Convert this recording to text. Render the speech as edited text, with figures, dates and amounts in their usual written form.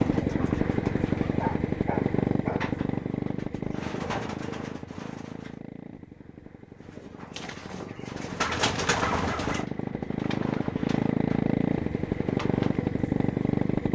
(no speech)